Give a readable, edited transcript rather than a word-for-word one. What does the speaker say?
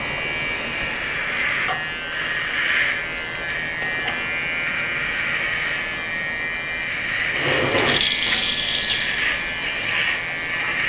(no speech)